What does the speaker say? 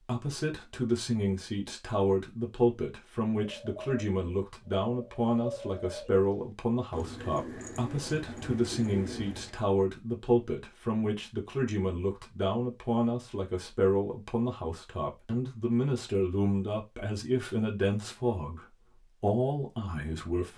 Opposite to the singing seats towered the pulpit, from which the clergyman looked down upon us like a sparrow upon the housetop. Opposite to the singing seats towered the pulpit, from which the clergyman looked down upon us like a sparrow upon the housetop, and the minister loomed up as if in a dense fog. All eyes were